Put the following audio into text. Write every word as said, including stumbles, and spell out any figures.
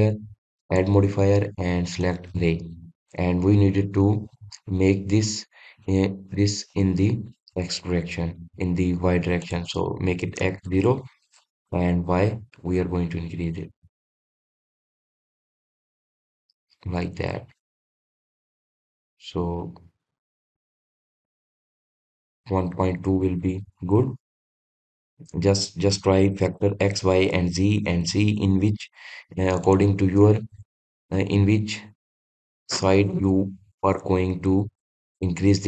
add modifier and select ray. And we needed to make this uh, this in the x direction, in the y direction. So make it x zero, and y we are going to increase it like that. So one point two will be good. Just just try factor x, y, and z and see in which, uh, according to your, uh, in which side you are going to increase the